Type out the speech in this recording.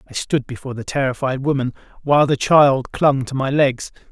I stood before the terrified woman while the child clung to my legs.